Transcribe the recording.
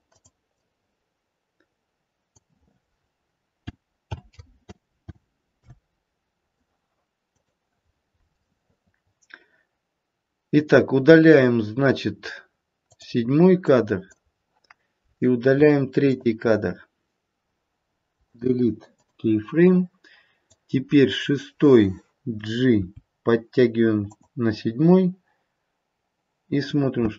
Итак, удаляем, значит, 7-й кадр и удаляем 3-й кадр. Delete keyframe. Теперь 6-й G подтягиваем на 7-й и смотрим,